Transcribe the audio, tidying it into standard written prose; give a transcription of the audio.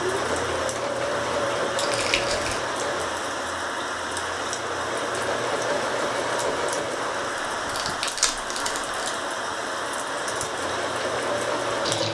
(no speech)